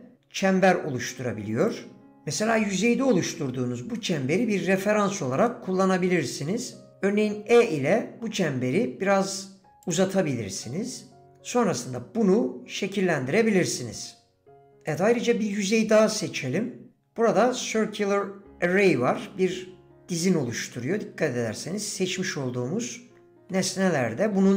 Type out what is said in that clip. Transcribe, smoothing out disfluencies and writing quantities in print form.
çember oluşturabiliyor. Mesela yüzeyde oluşturduğunuz bu çemberi bir referans olarak kullanabilirsiniz. Örneğin E ile bu çemberi biraz uzatabilirsiniz. Sonrasında bunu şekillendirebilirsiniz. Evet, ayrıca bir yüzey daha seçelim. Burada Circular Array var. Bir dizin oluşturuyor. Dikkat ederseniz seçmiş olduğumuz nesnelerde bunun